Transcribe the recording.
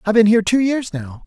I've been here 2 years now.